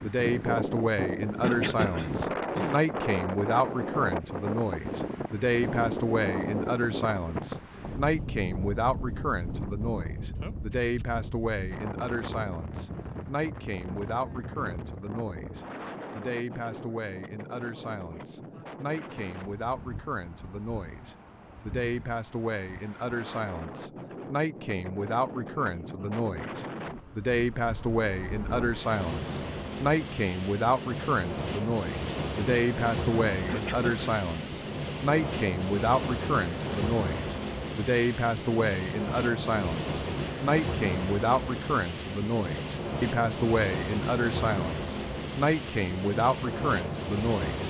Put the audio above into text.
The day passed away in utter silence. Night came without recurrence of the noise. The day passed away in utter silence. Night came without recurrence of the noise. The day passed away in utter silence. Night came without recurrence of the noise. The day passed away in utter silence. Night came without recurrence of the noise. The day passed away in utter silence. Night came without recurrence of the noise. The day passed away in utter silence. Night came without recurrence of the noise. The day passed away in utter silence. Night came without recurrence of the noise. The day passed away in utter silence. Night came without recurrence of the noise. It passed away in utter silence. Night came without recurrence of the noise.